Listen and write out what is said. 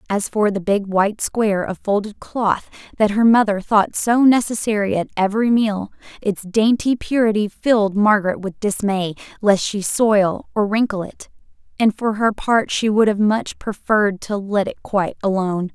As for the big white square of folded cloth that her mother thought so necessary at every meal, its dainty purity filled Margaret with dismay lest she soil or wrinkle it, and for her part she would have much preferred to let it quite alone.